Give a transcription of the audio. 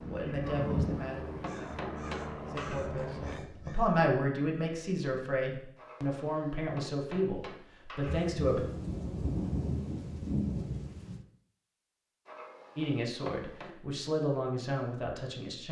What in the devil is the matter with this? Said Porthos. Upon my word, you would make Caesar afraid, and a foreign parent was so feeble. But thanks to a eating his sword, which slid along his arm without touching his chest.